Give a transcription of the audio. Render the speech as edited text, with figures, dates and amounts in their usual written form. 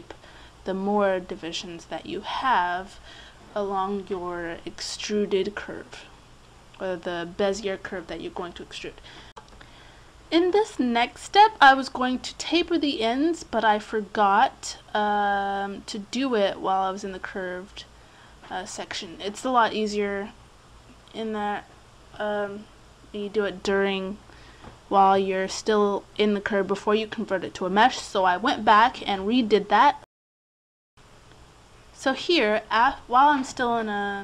the more divisions that you have along your extruded curve, or the Bezier curve that you're going to extrude. In this next step, I was going to taper the ends, but I forgot to do it while I was in the curved section. It's a lot easier in that you do it while you're still in the curve before you convert it to a mesh. So I went back and redid that. So here, while I'm still in a